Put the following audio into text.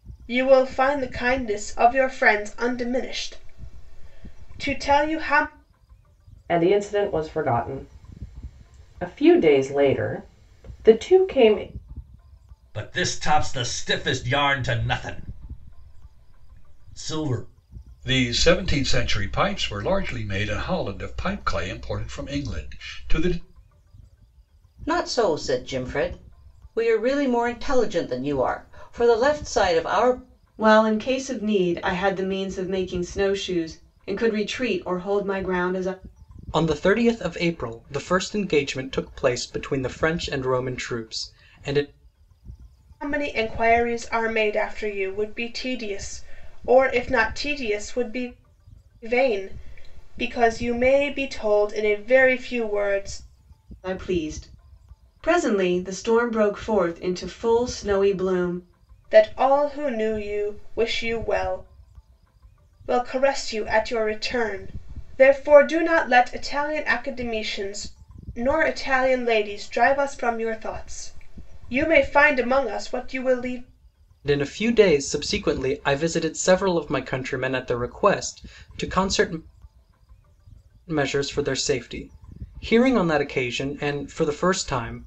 You will find the kindness of your friends undiminished. To tell you how—" and the incident was forgotten. A few days later, the two came. "But this tops the stiffest yarn to nothing. Silver." The 17th century pipes were largely made in Holland of pipe clay imported from England. "Not so," said Jimfred. "We are really more intelligent than you are, for the left side of our—" "Well, in case of need, I had the means of making snowshoes, and could retreat or hold my ground as I—" On the 30th of April, the first engagement took place between the French and Roman troops, and it— "How many inquiries are made after you would be tedious, or if not tedious would be vain, because you may be told in a very few words—" I pleased. Presently the storm broke forth into full snowy bloom. "That all who knew you wish you well, will caress you at your return. Therefore do not let Italian academicians nor Italian ladies drive us from your thoughts. You may find among us what you will leave." In a few days subsequently I visited several of my countrymen at their request to concert measures for their safety. Hearing on that occasion, and for the first time,